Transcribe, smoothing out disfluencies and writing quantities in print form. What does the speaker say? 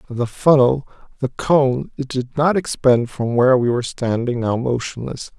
the funnel, the cone, it did not expand from where we were standing now motionless.